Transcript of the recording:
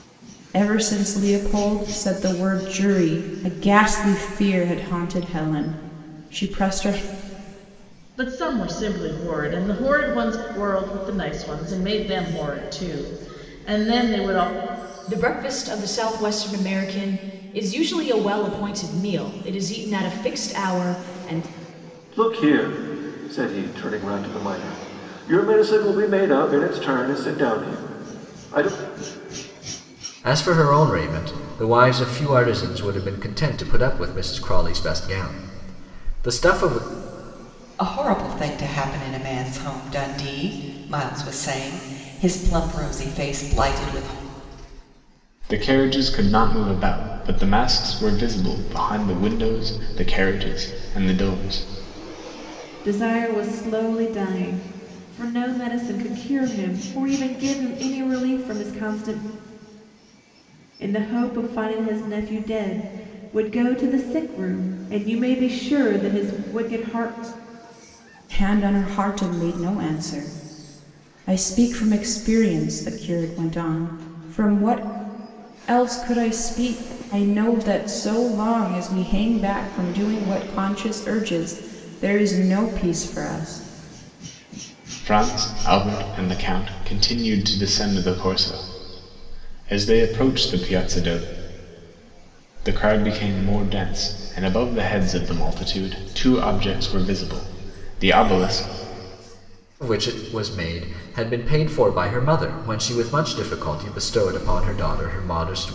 Ever since Leopold said the word jury, a ghastly fear had haunted Helen. She pressed her hand. But some were simply horrid, and the horrid ones quarreled with the nice ones and made them horrid too. And then they would all... The breakfast of the Southwestern American is usually a well-appointed meal. It is eaten at a fixed hour and... Look here, said he, turning round to the miner. Your medicine will be made up in its turn and sit down here. I don't... As for her own raiment, the wives of few artisans would have been content to put up with Mrs. Crawley's best gown. The stuff of... A horrible thing to happen in a man's home, Dundee, Miles was saying, his plump rosy face blighted with... The carriages could not move about, but the masks were visible behind the windows, the carriages, and the doors. Desire was slowly dying, for no medicine could cure him, or even give him any relief from his constant... In the hope of finding his nephew dead, would go to the sick room, and you may be sure that his wicked heart... Hand on her heart and made no answer. I speak from experience, the curate went on. From what else could I speak? I know that so long as we hang back from doing what conscience urges, there is no peace for us. Franz, Albert, and the Count continued to descend the Corso. As they approached the Piazza d'Odo, the crowd became more dense, and above the heads of the multitude, two objects were visible. The obelisk, of which it was made, had been paid for by her mother, when she with much difficulty bestowed upon her daughter her modest